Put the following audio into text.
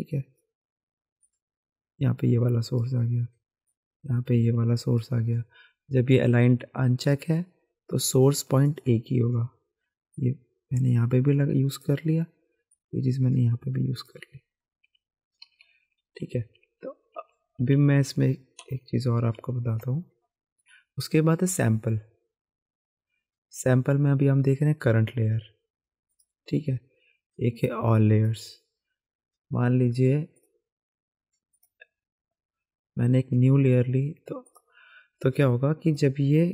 ठीक है, यहाँ पे ये वाला सोर्स आ गया, यहाँ पे ये वाला सोर्स आ गया। जब ये अलाइंड अनचेक है तो सोर्स पॉइंट एक ही होगा। ये मैंने यहाँ पे भी यूज़ कर लिया, ये चीज़ मैंने यहाँ पे भी यूज़ कर ली, ठीक है। तो अभी मैं इसमें एक चीज़ और आपको बताता हूँ। उसके बाद है सैम्पल। सैम्पल में अभी हम देख रहे हैं करंट लेयर, ठीक है। एक है ऑल लेयर्स। मान लीजिए मैंने एक न्यू लेयर ली तो क्या होगा कि जब ये